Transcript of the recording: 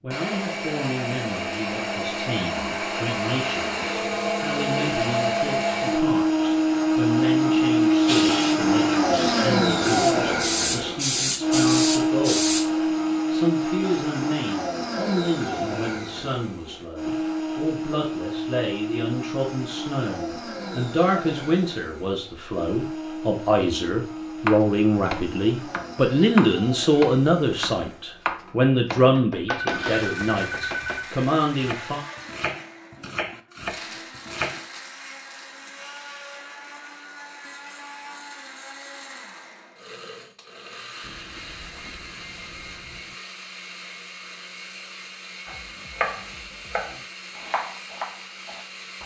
When we have fond memories of Argos team, Great nations, how immobly the thoughts depart, when men change swords for legends and the gorge, the student's path for gold. Some fields unnamed, unlimbered when the sun was low, all bloodless lay the untrodden snow, and dark as winter was the flow of Iser rolling rapidly. But Lyndon saw another sight, when the drum beat at dead of night, commanding fire.